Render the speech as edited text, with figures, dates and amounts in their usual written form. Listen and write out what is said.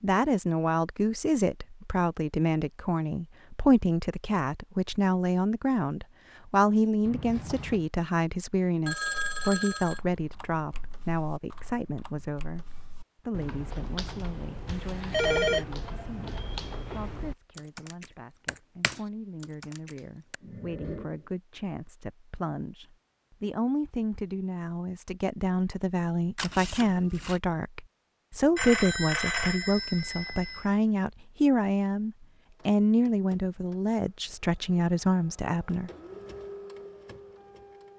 "That isn't a wild goose, is it?" proudly demanded Corny, pointing to the cat, which now lay on the ground, while he leaned against a tree to hide his weariness, for he felt ready to drop, now all the excitement was over. The ladies went more slowly, enjoying the beauty of the scene, while Chris carried the lunch basket, and Corny lingered in the rear, waiting for a good chance to plunge. "The only thing to do now is to get down to the valley, if I can, before dark." So vivid was it that he woke himself by crying out, "Here I am!" and nearly went over the ledge, stretching out his arms to Abner.